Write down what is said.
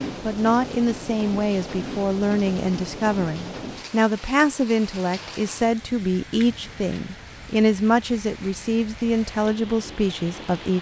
but not in the same way as before learning and discovering. Now the passive intellect is said to be each thing, inasmuch as it receives the intelligible species of each